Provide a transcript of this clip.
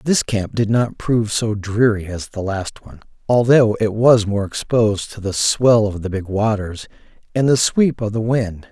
This camp did not prove so dreary as the last one, although it was more exposed to the swell of the big waters and the sweep of the wind.